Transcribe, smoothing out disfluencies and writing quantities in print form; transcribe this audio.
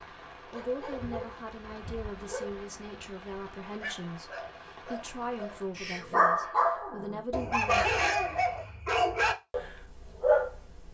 Although they never had an idea of the serious nature of their apprehensions, they triumphed over their fears with an evident